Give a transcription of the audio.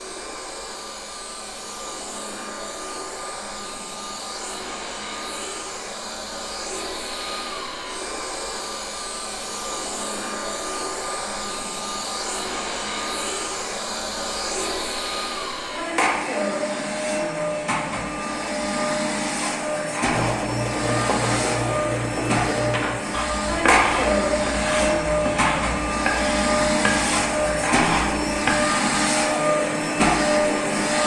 (no speech)